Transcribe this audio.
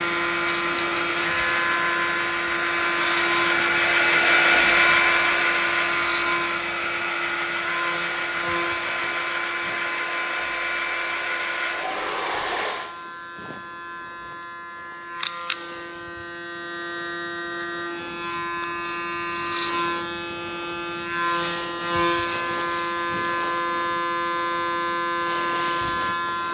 (no speech)